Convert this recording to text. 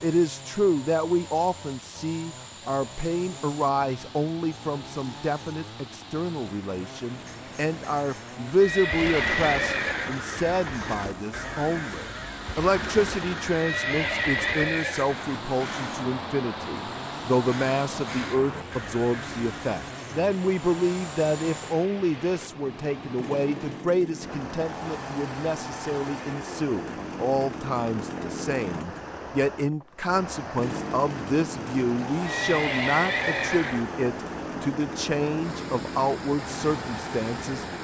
It is true that we often see our pain arise only from some definite external relation and are visibly oppressed and saddened by this only. Electricity transmits its inner self-repulsion to infinity, though the mass of the earth absorbs the effect. Then we believe that if only this were taken away, the greatest contentment would necessarily ensue, all times the same. Yet in consequence of this view, we shall not attribute it to the change of outward circumstances,